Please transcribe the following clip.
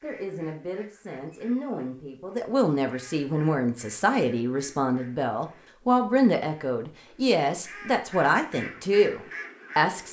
"There isn't a bit of sense in knowing people that we'll never see when we're in society," responded Belle, while Brenda echoed, "Yes, that's what I think too." "Ask